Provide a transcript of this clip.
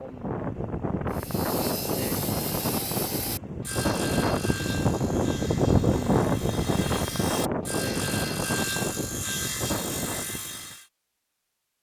(no speech)